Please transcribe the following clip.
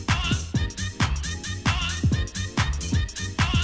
(no speech)